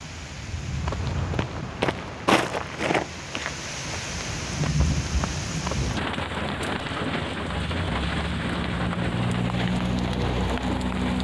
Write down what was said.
(no speech)